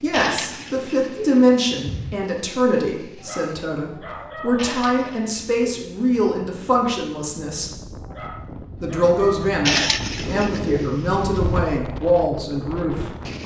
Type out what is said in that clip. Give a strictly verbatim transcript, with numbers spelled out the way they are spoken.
Yes, the fifth dimension and eternity, said Toto, where time and space reel into functionlessness. The Drilgos vanished. The amphitheater melted away, walls and roof.